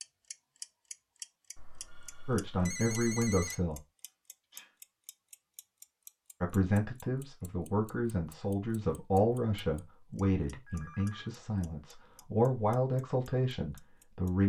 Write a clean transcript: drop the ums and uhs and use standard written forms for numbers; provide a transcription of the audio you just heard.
Perched on every windowsill. Representatives of the workers and soldiers of all Russia waited in anxious silence or wild exultation the